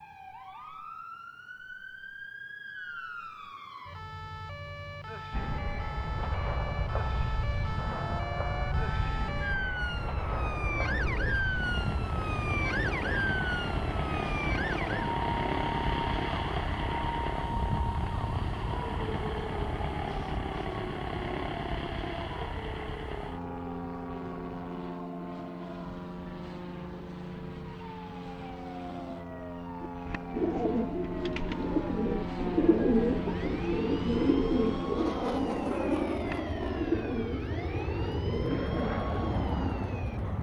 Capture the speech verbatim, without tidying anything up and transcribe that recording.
(no speech)